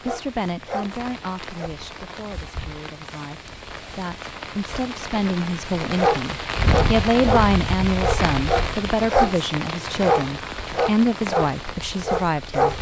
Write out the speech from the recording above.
Mr. Bennet had very often wished before this period of his life that, instead of spending his whole income, he had laid by an annual sum for the better provision of his children, and of his wife if she survived him.